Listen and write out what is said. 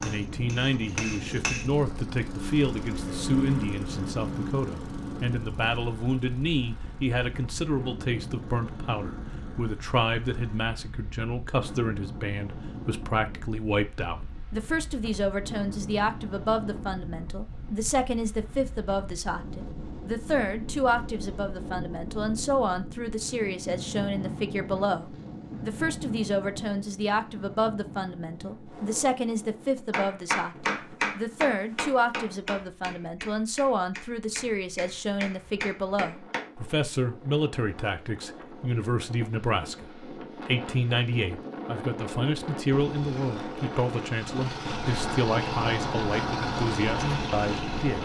In 1890, he was shifted north to take the field against the Sioux Indians in South Dakota, and in the Battle of Wounded Knee, he had a considerable taste of burnt powder, where the tribe that had massacred General Custer and his band was practically wiped out. The first of these overtones is the octave above the fundamental, the second is the fifth above this octave, the third 2 octaves above the fundamental, and so on through the series as shown in the figure below. The first of these overtones is the octave above the fundamental, the second is the fifth above this octave, the third 2 octaves above the fundamental, and so on through the series as shown in the figure below. Professor, Military Tactics, University of Nebraska, 1898. I've got the finest material in the world. He told the Chancellor. His steel-like eyes alight with enthusiasm. I did.